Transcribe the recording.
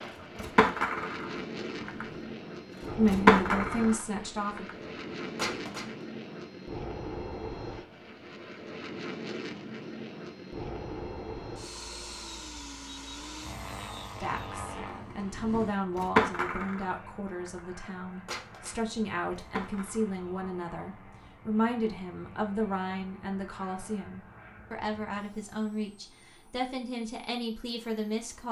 Man, that thing snatched off. Stacks and tumble-down walls of the burned-out quarters of the town, stretching out and concealing one another, reminded him of the Rhine and the Colosseum. Forever out of his own reach, deafened him to any plea for the missed call.